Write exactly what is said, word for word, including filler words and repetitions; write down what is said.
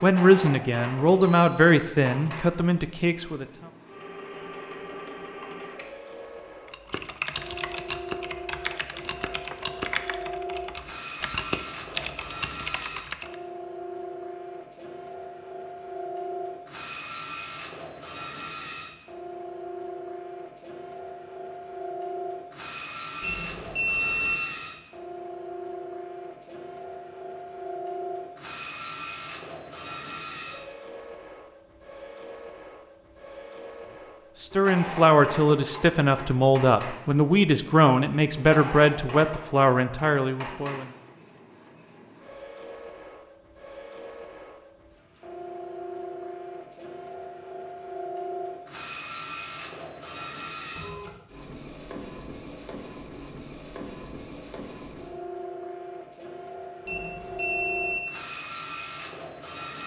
When risen again, roll them out very thin, cut them into cakes with a tongue. Stir in flour till it is stiff enough to mold up. When the wheat is grown, it makes better bread to wet the flour entirely with boiling.